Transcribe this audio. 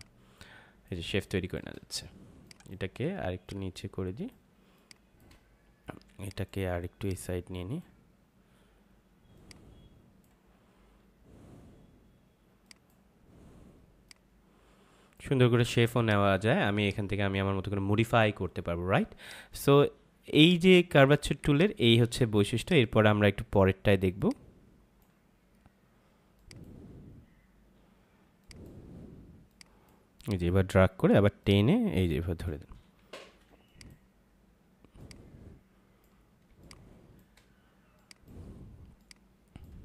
এই যে শেপ তৈরি করে না যাচ্ছে। এটাকে আরেকটু নিচে করে দিই, এটাকে আরেকটু এই সাইড নিয়ে নিই। সুন্দর করে শেপও নেওয়া যায়। আমি এখান থেকে আমার মতো করে মডিফাই করতে পারবো, রাইট? সো এই যে কার্ভারচার টুলের এই হচ্ছে বৈশিষ্ট্য। এরপর আমরা একটু পরেরটায় দেখব। এই যে এবার ড্রাগ করে আবার টেনে এই যে এবার ধরে দেন।